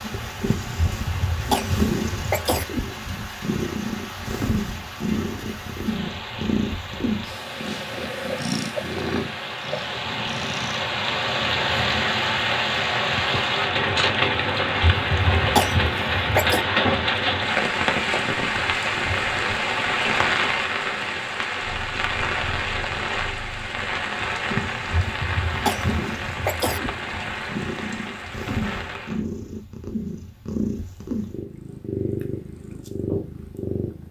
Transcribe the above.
(no speech)